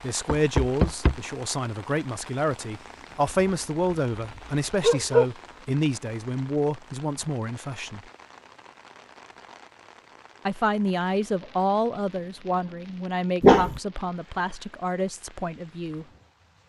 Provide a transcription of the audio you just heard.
Their square jaws, the sure sign of a great muscularity, are famous the world over, and especially so in these days when war is once more in fashion. I find the eyes of all others wandering when I make talks upon the plastic artist's point of view.